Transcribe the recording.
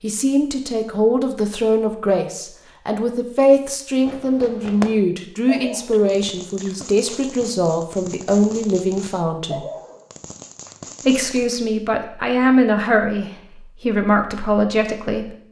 He seemed to take hold of the throne of grace, and with a faith strengthened and renewed, drew inspiration for his desperate resolve from the only living fountain. "Excuse me, but I am in a hurry," he remarked apologetically.